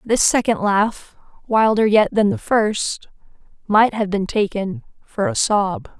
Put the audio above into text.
This second laugh, wilder yet than the first, might have been taken for a sob.